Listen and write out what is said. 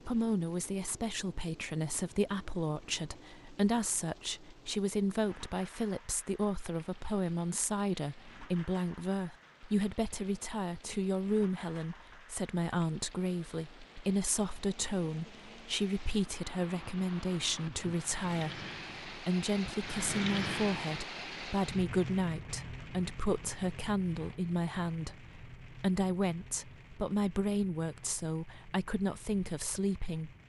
Pomona was the especial patroness of the apple orchard, and as such she was invoked by Phillips, the author of a poem on cider, in blank verse. "You had better retire to your room, Helen," said my aunt gravely. In a softer tone she repeated her recommendation to retire, and gently kissing my forehead, bade me good night, and put her candle in my hand. And I went, but my brain worked so I could not think of sleeping.